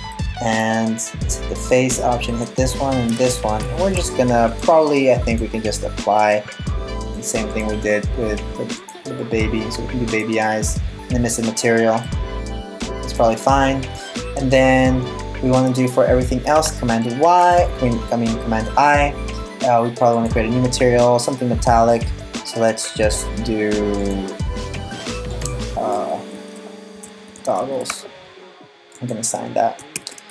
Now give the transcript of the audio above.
and the face option, hit this one and this one, and we're just gonna probably, I think we can just apply the same thing we did with the baby, so we can do baby eyes and then miss the material. It's probably fine. And then we want to do for everything else, Command Command I. We probably want to create a new material, something metallic. So let's just do goggles. I'm gonna assign that.